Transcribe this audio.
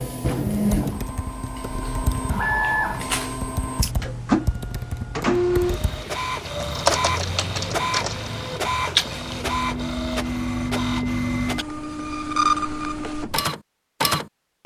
(no speech)